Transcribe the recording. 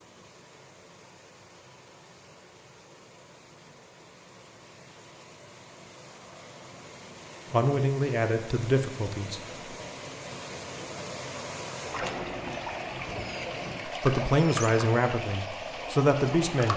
Unwittingly added to the difficulties. But the plane was rising rapidly, so that the Beastman